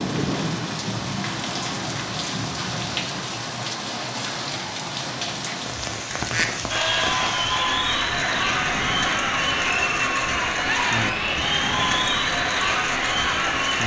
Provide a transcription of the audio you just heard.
mm